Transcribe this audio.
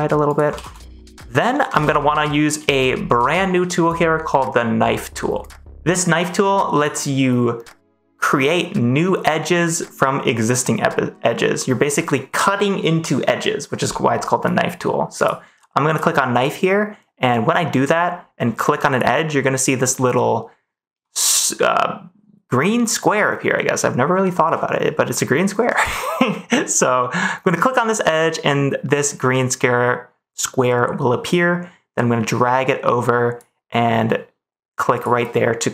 a little bit. Then I'm gonna wanna use a brand new tool here called the knife tool. This knife tool lets you create new edges from existing edges. You're basically cutting into edges, which is why it's called the knife tool. So I'm gonna click on knife here, and when I do that and click on an edge, you're gonna see this little green square appear, I guess. I've never really thought about it, but it's a green square. So I'm gonna click on this edge and this green square will appear. Then I'm gonna drag it over and click right there to